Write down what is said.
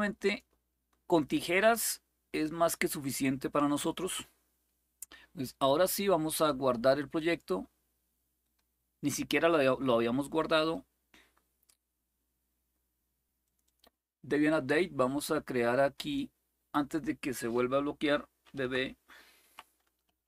Con tijeras es más que suficiente para nosotros. Pues ahora sí vamos a guardar el proyecto. Ni siquiera lo habíamos guardado. Debian Update, vamos a crear aquí, antes de que se vuelva a bloquear, DB